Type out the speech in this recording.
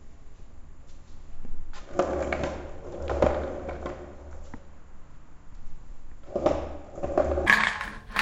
(no speech)